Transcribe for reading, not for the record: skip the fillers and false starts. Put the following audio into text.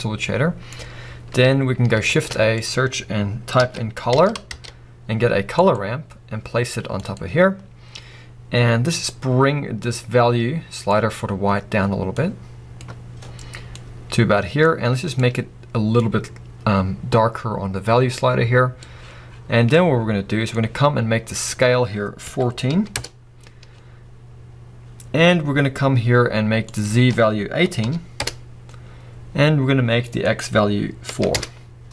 tool shader. Then we can go Shift A, search and type in color and get a color ramp and place it on top of here. And this is bring this value slider for the white down a little bit to about here. And let's just make it a little bit darker on the value slider here. And then what we're going to do is we're going to come and make the scale here 14. And we're going to come here and make the Z value 18. And we're going to make the X value 4.